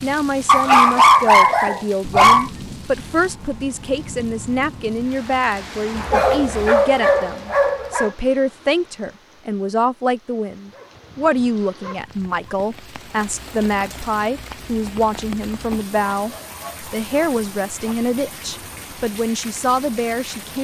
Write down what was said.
"Now, my son, you must go," cried the old woman. "But first put these cakes and this napkin in your bag, where you can easily get at them." So Peter thanked her and was off like the wind. "What are you looking at, Michael?" asked the magpie, who was watching him from the bough. The hare was resting in a ditch, but when she saw the bear, she came